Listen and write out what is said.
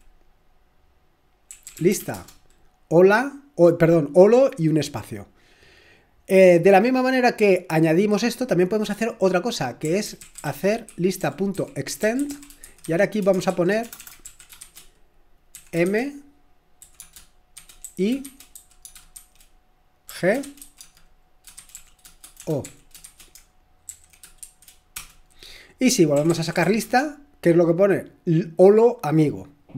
Lista. Holo y un espacio. De la misma manera que añadimos esto, también podemos hacer otra cosa, que es hacer lista.extend. Y ahora aquí vamos a poner M I G O. Y si volvemos a sacar lista, ¿qué es lo que pone? Holo amigo.